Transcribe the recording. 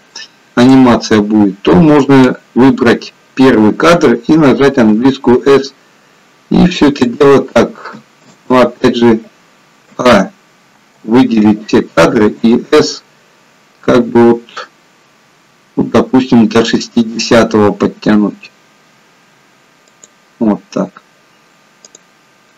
анимация будет, то можно выбрать первый кадр и нажать английскую S. И все это дело так. Но опять же А выделить все кадры и S как бы вот, ну, допустим, до 60-го подтянуть. Вот так.